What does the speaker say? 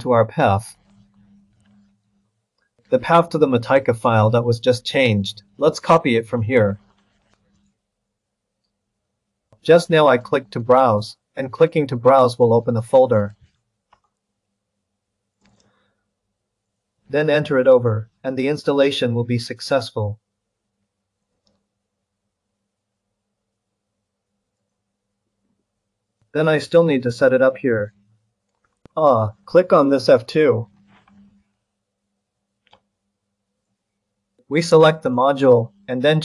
to our path. The path to the Matika file that was just changed. Let's copy it from here. Just now I clicked to browse, and clicking to browse will open the folder. Then enter it over, and the installation will be successful. Then I still need to set it up here. Click on this F2. We select the module, and then